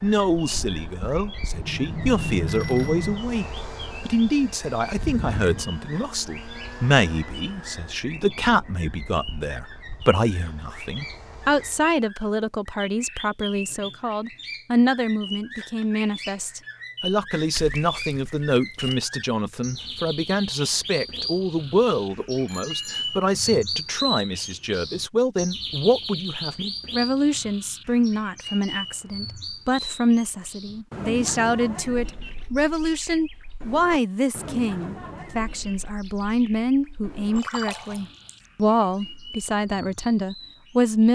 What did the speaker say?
"No, silly girl," said she, "your fears are always awake." "But indeed," said I think I heard something rustle." "Maybe," says she, "the cat may be got there, but I hear nothing." Outside of political parties, properly so called, another movement became manifest. I luckily said nothing of the note from Mr. Jonathan, for I began to suspect all the world almost, but I said, to try Mrs. Jervis, "Well then, what would you have me?" "Revolutions spring not from an accident, but from necessity." They shouted to it, "Revolution? Why this king?" Factions are blind men who aim correctly. Wall, beside that rotunda, was